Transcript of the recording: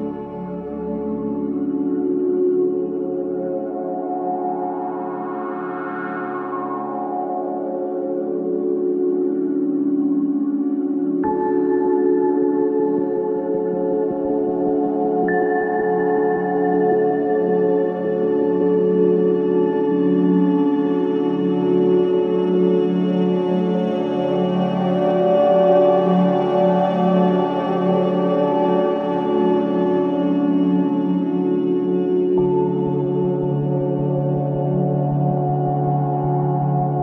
(no speech)